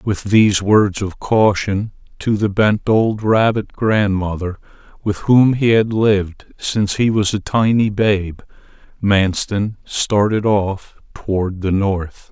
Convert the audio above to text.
With these words of caution to the bent old rabbit grandmother, with whom he had lived since he was a tiny babe, Manston started off toward the north.